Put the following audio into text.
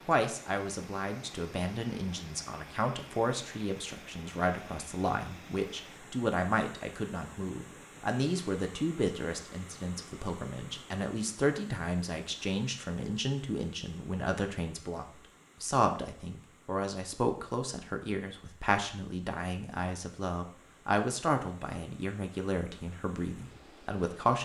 Twice, I was obliged to abandon engines on account of forestry obstructions right across the line, which, do what I might, I could not move. And these were the 2 bitterest incidents of the pilgrimage, and at least 30 times I exchanged from engine to engine when other trains blocked. Sobbed, I think, for as I spoke close at her ears with passionately dying eyes of love, I was startled by an irregularity in her breathing, and with caution